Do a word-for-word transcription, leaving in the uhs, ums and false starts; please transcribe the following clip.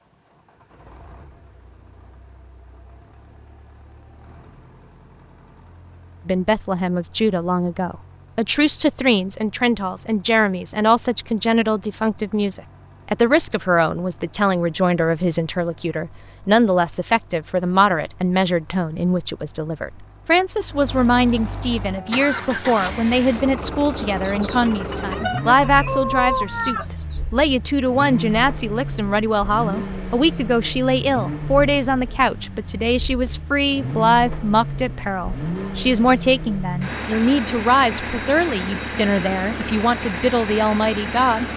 In Bethlehem of Judah long ago. A truce to threens and trentals and jeremies and all such congenital defunctive music. At the risk of her own was the telling rejoinder of his interlocutor, none the less effective for the moderate and measured tone in which it was delivered. Francis was reminding Stephen of years before when they had been at school together in Conmee's time. Live axle drives are souped. Lay you two to one, Janatzi licks him ruddy well hollow. A week ago she lay ill, four days on the couch, but today she was free, blithe, mucked at peril. She is more taking then. You'll need to rise press early, you sinner there, if you want to diddle the Almighty God.